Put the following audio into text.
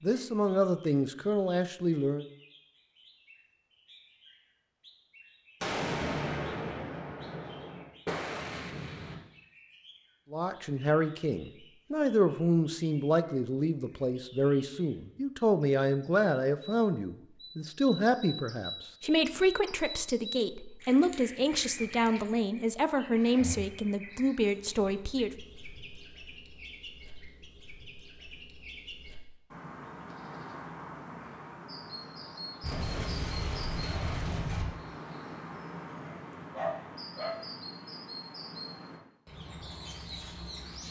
This, among other things, Colonel Ashley learned. Lotch and Harry King, neither of whom seemed likely to leave the place very soon. You told me I am glad I have found you. And still happy, perhaps. She made frequent trips to the gate, and looked as anxiously down the lane as ever her namesake in the Bluebeard story peered.